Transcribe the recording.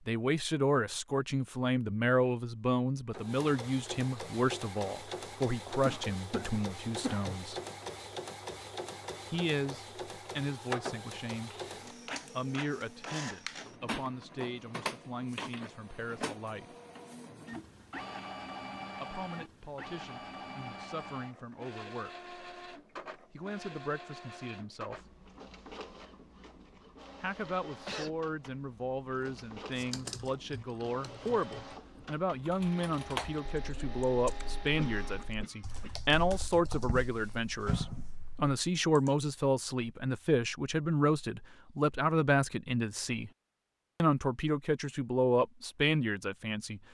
They wasted o'er a scorching flame the marrow of his bones, but the miller used him worst of all, for he crushed him between 2 stones. He is, and his voice sank with shame, a mere attendant upon the stage on which the flying machines from Paris alight. A prominent politician suffering from overwork. He glanced at the breakfast and seated himself. Hack about with swords and revolvers and things, bloodshed galore, horrible, and about young men on torpedo catchers who blow up, Spaniards I'd fancy, and all sorts of irregular adventurers. On the seashore Moses fell asleep, and the fish, which had been roasted, leapt out of the basket into the sea. Men on torpedo catchers who blow up, Spaniards I'd fancy,